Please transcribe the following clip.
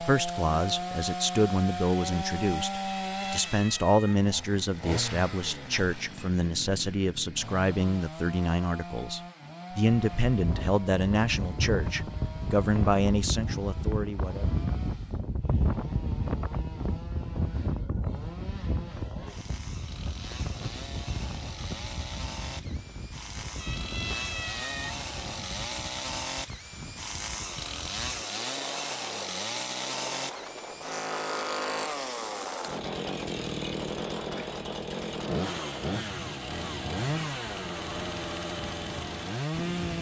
First clause, as it stood when the bill was introduced, dispensed all the ministers of the Established Church from the necessity of subscribing the 39 Articles. The Independent held that a national church, governed by any central authority whatever.